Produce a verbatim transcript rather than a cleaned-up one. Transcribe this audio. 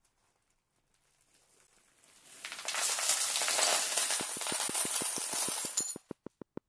(no speech)